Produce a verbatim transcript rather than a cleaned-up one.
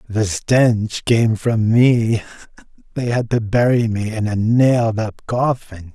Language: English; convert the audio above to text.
The stench came from me. They had to bury me in a nailed-up coffin.